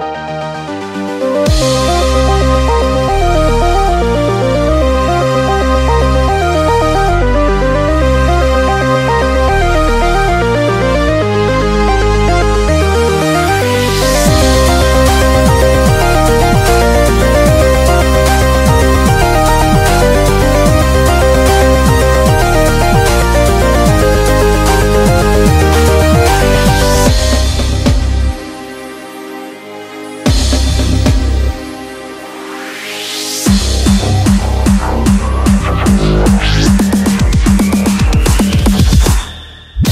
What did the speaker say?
(no speech)